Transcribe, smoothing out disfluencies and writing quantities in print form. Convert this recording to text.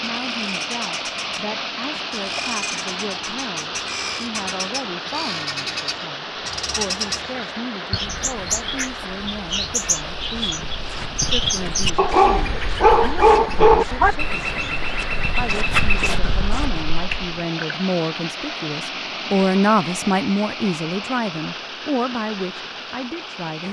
minding that as for attack of the wild no, he had already fallen into the trap, for he scarce needed to be told that these were men of the black breed, strict in a deep way, by which either the phenomenon might be rendered more conspicuous, or a novice might more easily try them, or by which I did try them